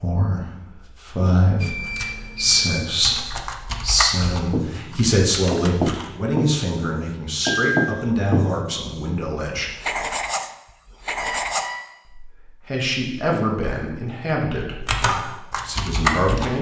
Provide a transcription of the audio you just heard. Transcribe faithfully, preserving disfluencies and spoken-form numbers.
four, five, six, seven. He said slowly, wetting his finger and making straight up and down marks on the window ledge. Has she ever been inhabited? So he was in carpet paint.